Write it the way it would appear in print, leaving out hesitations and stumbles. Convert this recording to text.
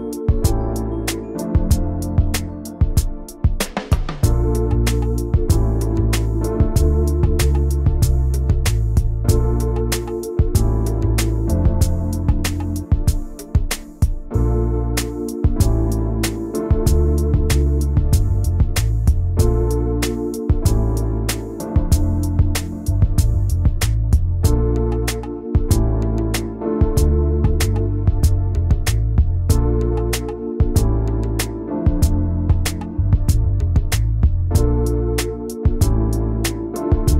(no speech)